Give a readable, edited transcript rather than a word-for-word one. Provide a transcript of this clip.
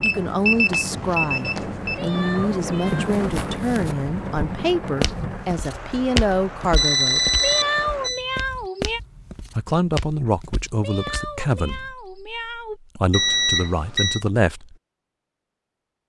You can only describe, and you need as much room to turn in on paper as a P&O cargo boat. Meow, meow, meow. I climbed up on the rock which overlooks the cavern. I looked to the right and to the left.